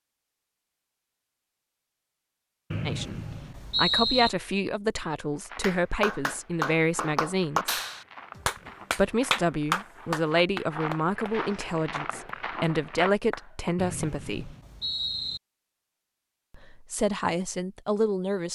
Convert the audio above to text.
I copy out a few of the titles to her papers in the various magazines. But Miss W was a lady of remarkable intelligence and of delicate, tender sympathy, said Hyacinth, a little nervous.